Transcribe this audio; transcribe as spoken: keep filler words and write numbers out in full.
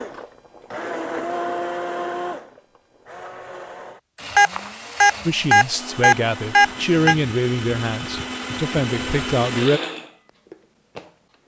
Machinists were gathered, cheering and waving their hands. Tofendic picked out the red